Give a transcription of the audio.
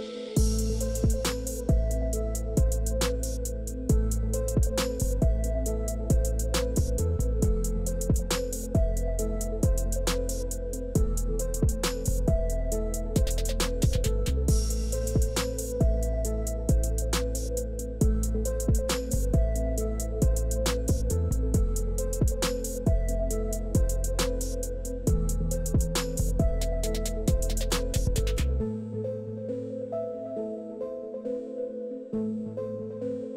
(no speech)